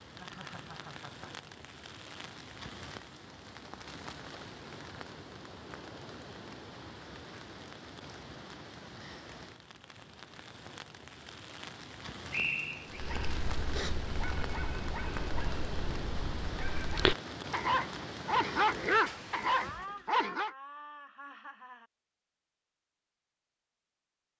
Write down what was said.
(no speech)